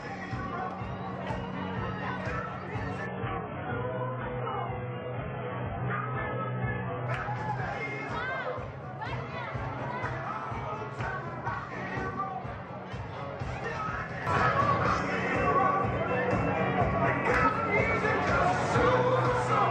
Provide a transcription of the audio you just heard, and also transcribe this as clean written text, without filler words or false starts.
(no speech)